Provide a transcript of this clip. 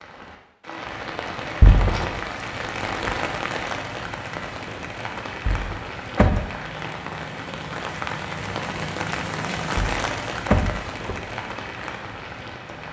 (no speech)